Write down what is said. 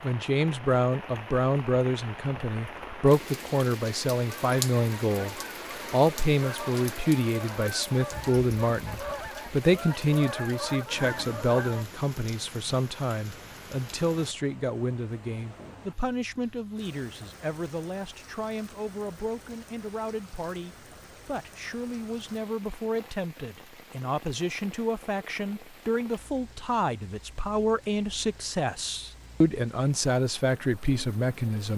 when James Brown of Brown Brothers and Company broke the corner by selling $5 million gold. All payments were repudiated by Smith, Gould & Martin, but they continued to receive checks at Belden & Companies for some time until the street got wind of the game. The punishment of leaders is ever the last triumph over a broken and routed party, but Shirley was never before attempted in opposition to a faction during the full tide of its power and success. And unsatisfactory piece of mechanism